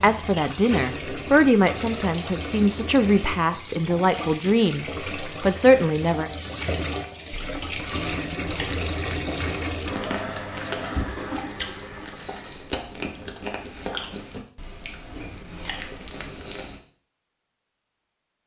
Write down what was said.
As for that dinner, Birdie might sometimes have seen such a repast in delightful dreams, but certainly never.